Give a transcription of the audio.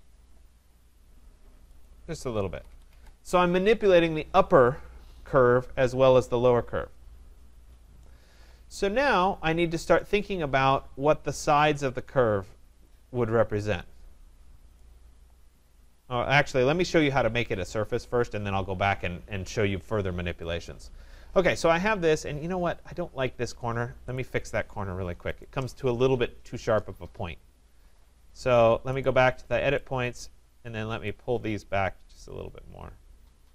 Just a little bit. So I'm manipulating the upper curve as well as the lower curve. So now I need to start thinking about what the sides of the curve would represent. Actually, let me show you how to make it a surface first, and then I'll go back and show you further manipulations. OK, so I have this, and you know what? I don't like this corner. Let me fix that corner really quick. It comes to a little bit too sharp of a point. So let me go back to the edit points, and then let me pull these back just a little bit more.